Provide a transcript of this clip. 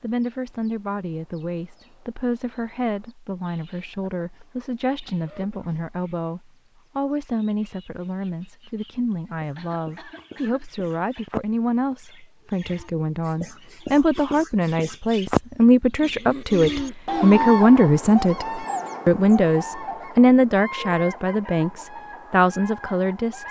the bend of her slender body at the waist, the pose of her head, the line of her shoulder, the suggestion of dimple in her elbow, all were so many separate allurements to the kindling eye of love. "He hopes to arrive before any one else," Francesca went on, "and put the harp in a nice place, and lead Patricia up to it, and make her wonder who sent it." Windows, and in the dark shadows by the banks, thousands of colored discs